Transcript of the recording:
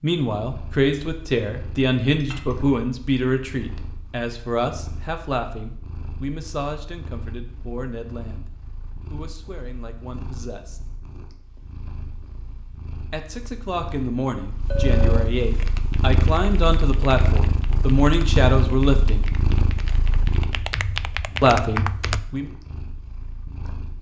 Meanwhile, crazed with terror, the unhinged babuins beat a retreat, as for us, half laughing, we massaged and comforted poor Ned Land, who was swearing like one possessed. At 6 o'clock in the morning, January 8th, I climbed onto the platform. The morning shadows were lifting. Laughing, we